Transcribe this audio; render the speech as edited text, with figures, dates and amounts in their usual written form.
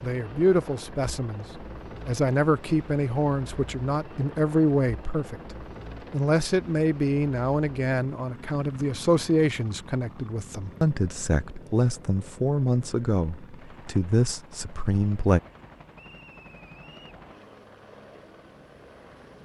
They are beautiful specimens, as I never keep any horns which are not in every way perfect, unless it may be now and again on account of the associations connected with them. Hunted sect less than 4 months ago to this supreme place.